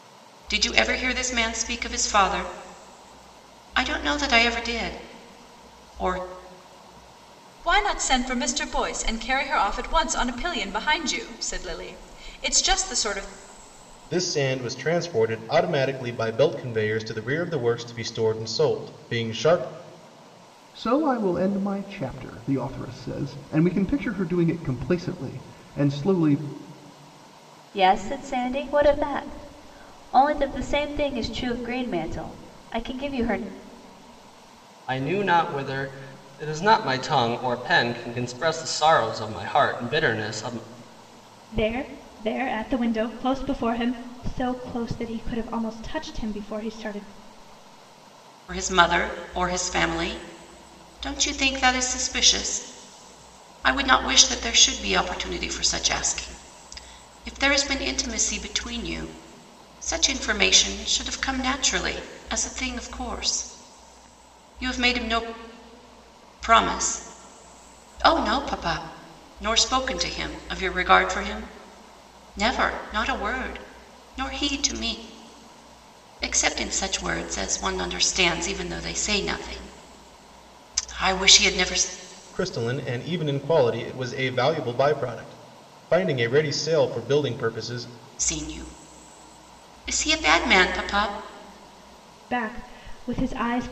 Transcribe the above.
Did you ever hear this man speak of his father?" "I don't know that I ever did." "Or—" "Why not send for Mr. Boyce and carry her off at once on a pillion behind you?" said Lily. "It's just the sort of—" This sand was transported automatically by belt conveyors to the rear of the works to be stored and sold, being sharp. "So I will end my chapter," the authoress says, and we can picture her doing it complacently and slowly. "Yes," said Sandy, "what of that? Only that the same thing is true of Greenmantle. I can give you her—" I knew not whither. It is not my tongue or pen can express the sorrows of my heart and bitterness of... There, at the window, close before him, so close that he could have almost touched him before he started. Or his mother, or his family. Don't you think that is suspicious? I would not wish that there should be opportunity for such asking. If there has been intimacy between you, such information should have come naturally, as a thing of course. You have made him no promise. Oh, no, Papa, nor spoken to him of your regard for him? Never, not a word, nor he to me, except in such words as one understands even though they say nothing. I wish he had never... Crystalline, and even in quality, it was a valuable byproduct. Finding a ready sale for building purposes... Seen you. Is he a bad man, Papa? Back, with his eyes